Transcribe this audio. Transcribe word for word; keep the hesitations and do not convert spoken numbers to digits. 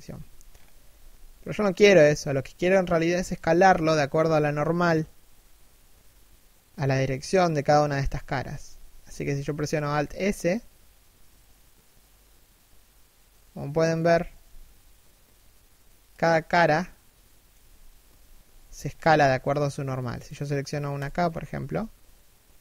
Pero yo no quiero eso, lo que quiero en realidad es escalarlo de acuerdo a la normal, a la dirección de cada una de estas caras. Así que si yo presiono Alt S, como pueden ver, cada cara se escala de acuerdo a su normal. Si yo selecciono una acá, por ejemplo,